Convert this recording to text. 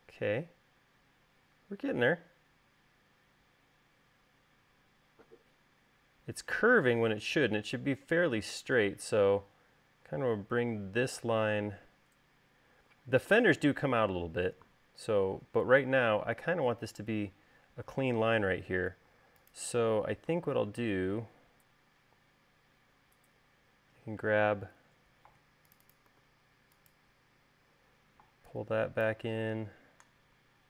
Okay, we're getting there. It's curving when it should, and it should be fairly straight, so kind of bring this line. The fenders do come out a little bit, so, but right now I kind of want this to be a clean line right here. So I think what I'll do, I can grab, pull that back in,